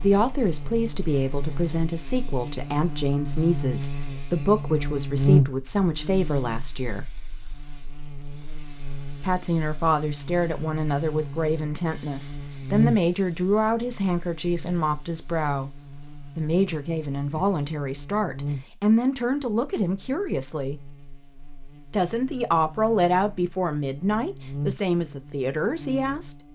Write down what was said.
The author is pleased to be able to present a sequel to Aunt Jane's Nieces, the book which was received with so much favor last year. Patsy and her father stared at one another with grave intentness. Then the Major drew out his handkerchief and mopped his brow. The Major gave an involuntary start, and then turned to look at him curiously. "Doesn't the opera let out before midnight, the same as the theaters?" he asked.